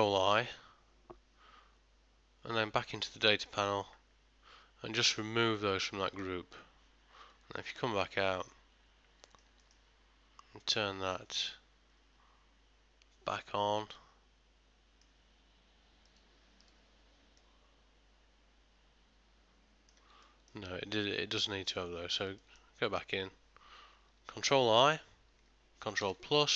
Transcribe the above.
I, and then back into the data panel and just remove those from that group. And if you come back out and turn that back on, no, it does need to have those, so go back in, Control I, Control plus,